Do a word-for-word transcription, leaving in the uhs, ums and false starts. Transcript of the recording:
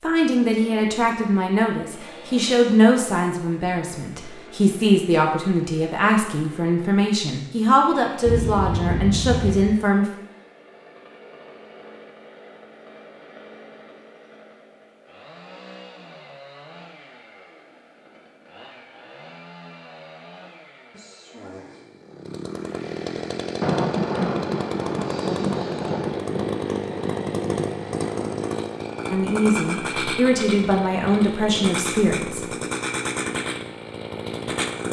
Finding that he had attracted my notice, he showed no signs of embarrassment. He seized the opportunity of asking for information. He hobbled up to his lodger and shook his infirm uneasy, irritated by my own depression of spirits.